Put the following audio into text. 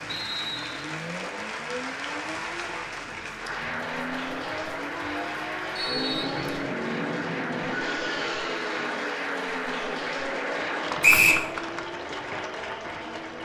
(no speech)